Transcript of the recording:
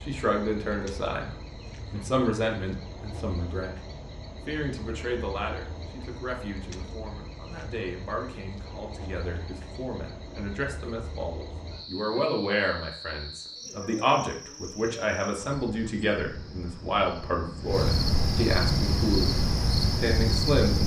She shrugged and turned aside, in some resentment and some regret. Fearing to betray the latter, she took refuge in the former. On that day, Barbicane called together his 4 men and addressed them as follows. You are well aware, my friends, of the object with which I have assembled you together in this wild part of Florida. He asked me coolly, standing slim